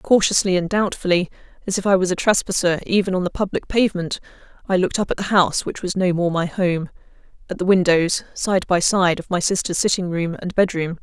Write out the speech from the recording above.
Cautiously and doubtfully, as if I was a trespasser even on the public pavement, I looked up at the house which was no more my home, at the windows, side by side, of my sister's sitting room and bedroom.